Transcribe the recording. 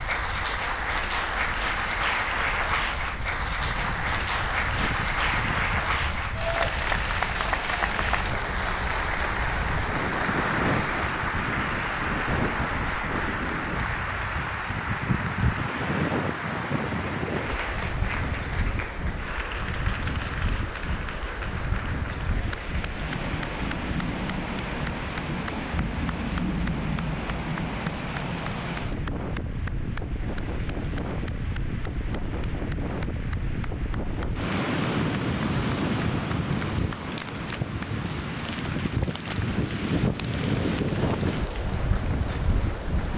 (no speech)